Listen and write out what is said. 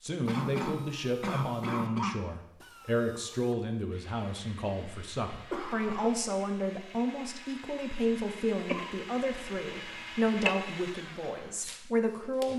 Soon they pulled the ship up on their own shore. Eric strolled into his house and called for supper. Bring also under the almost equally painful feeling that the other three, no doubt wicked boys, were the cruel